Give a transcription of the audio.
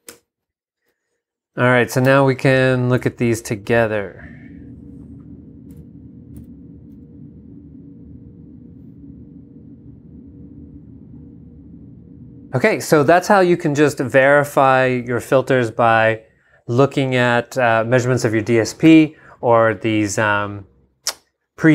All right, so now we can look at these together. Okay, so that's how you can just verify your filters by looking at measurements of your DSP or these